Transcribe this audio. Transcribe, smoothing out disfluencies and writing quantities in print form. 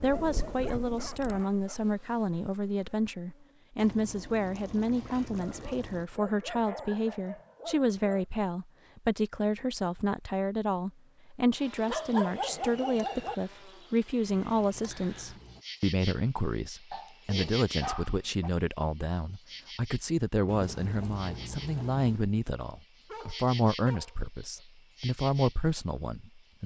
There was quite a little stir among the summer colony over the adventure, and Mrs. Ware had many compliments paid her for her child's behavior. She was very pale, but declared herself not tired at all, and she dressed and marched sturdily up the cliff, refusing all assistance. She made her inquiries, and the diligence with which she noted all down, I could see that there was in her mind something lying beneath it all, a far more earnest purpose, and a far more personal one, than